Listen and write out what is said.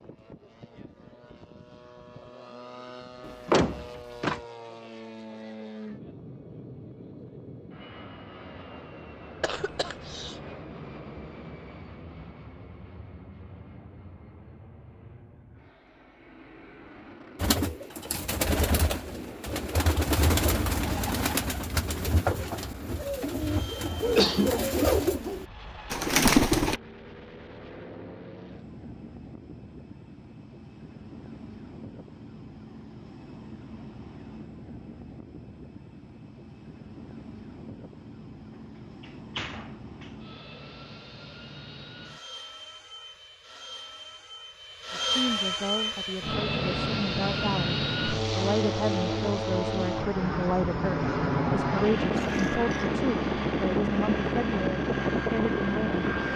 Ago, at the approach of a sudden dark hour, the light of heaven fills those who are quitting the light of earth. It was courageous and cold for two, for it was the month of February. There had been rain,